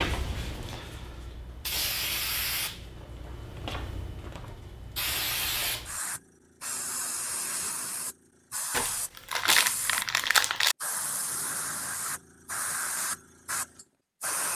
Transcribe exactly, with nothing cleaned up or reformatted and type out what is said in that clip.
(no speech)